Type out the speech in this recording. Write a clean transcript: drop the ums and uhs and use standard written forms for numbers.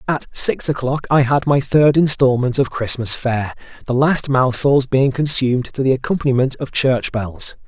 At 6 o'clock I had my third instalment of Christmas fare, the last mouthfuls being consumed to the accompaniment of church bells.